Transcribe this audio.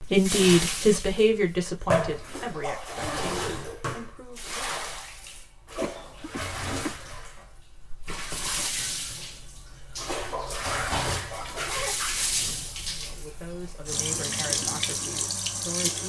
Indeed, his behavior disappointed every expectation. With those of the neighboring aristocracy, stories